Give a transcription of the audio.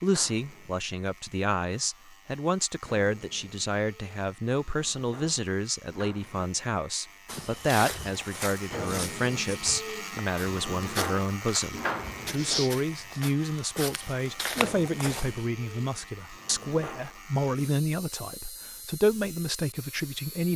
Lucy, blushing up to the eyes, had once declared that she desired to have no personal visitors at Lady Fawn's house, but that, as regarded her own friendships, the matter was one for her own bosom. True stories, news and the sports page are the favourite newspaper reading of the muscular, square, morally than any other type, so don't make the mistake of attributing any